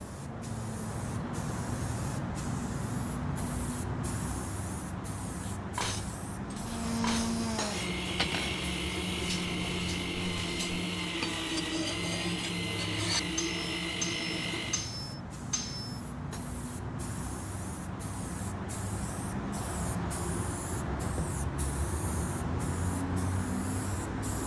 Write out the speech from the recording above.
(no speech)